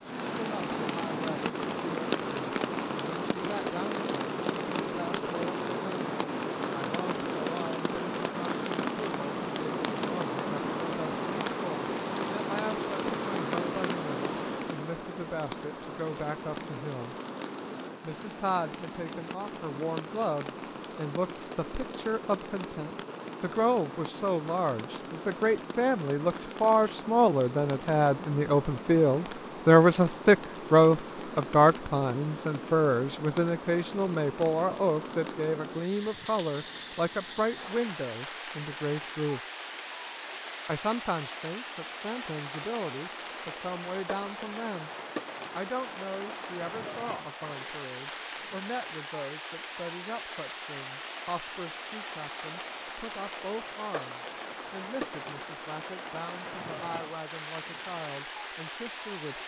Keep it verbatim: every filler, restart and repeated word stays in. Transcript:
Basket to go back up the hill. Missus Todd had taken off her warm gloves and looked the picture of content. The grove was so large that the great family looked far smaller than it had in the open field. There was a thick growth of dark pines and firs, with an occasional maple or oak that gave a gleam of color like a bright window in the great roof. I sometimes think that Stanton's ability had come way down from them. I don't know he ever saw a farm parade, or met with those that studied up such things. Hosper's sea captain put up both arms and lifted Missus Lackett down from the high wagon like a child, and kissed her with